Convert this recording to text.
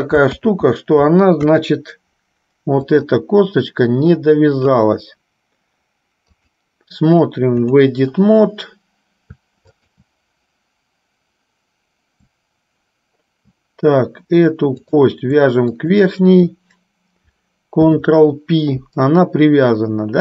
такая штука, что она, значит, вот эта косточка не довязалась. Смотрим в Edit Mode. Так, эту кость вяжем к верхней. Ctrl-P. Она привязана, да?